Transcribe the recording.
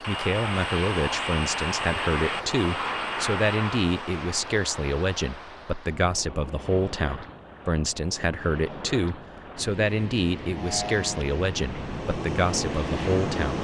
Mikhail Makarovich, for instance, had heard it too, so that indeed it was scarcely a legend, but the gossip of the whole town, for instance, had heard it too, so that indeed it was scarcely a legend, but the gossip of the whole town.